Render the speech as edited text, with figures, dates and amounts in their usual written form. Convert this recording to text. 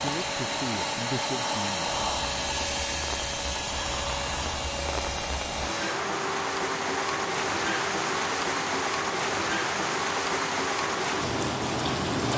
Filosofia do Pouquinho.